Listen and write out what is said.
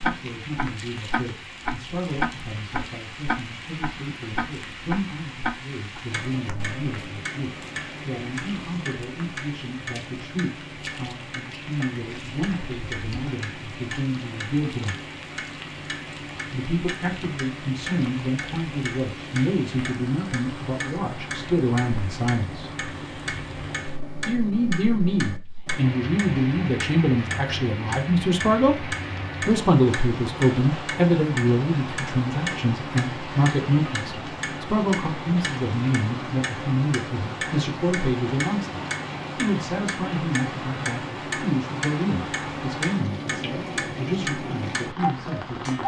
The people actively concerned when quietly watched, and those who could do nothing but watch stood around in silence. Dear me, and you really believe that Chamberlain is actually alive, Mr. Spargo? This bundle of papers opened, evidently related to transactions and market movements. Spargo caught glimpses of names that were familiar to him. Mr. Quarterpage was amongst them. It would satisfy him to find out who was the Korean. His family, he said, had just replied that he himself would be